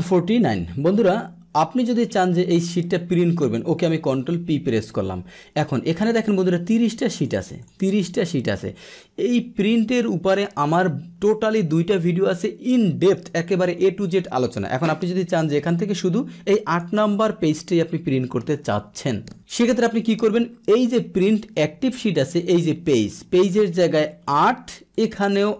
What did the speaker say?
49 বন্ধুরা আপনি যদি চান যে এই শীটটা প্রিন্ট করবেন ওকে আমি কন্ট্রোল পি প্রেস করলাম। এখন এখানে দেখেন বন্ধুরা 30টা শীট আছে। এই প্রিন্টের উপরে আমার টোটালি 2টা ভিডিও আছে ইন ডেপথ একেবারে A to Z আলোচনা। এখন আপনি যদি চান যে এখান থেকে শুধু এই 8 নাম্বার পেজটাই আপনি প্রিন্ট করতে চাচ্ছেন সেক্ষেত্রে আপনি কি করবেন, এই যে প্রিন্ট অ্যাক্টিভ শীট আছে এই যে পেজের জায়গায় 8 এখানেও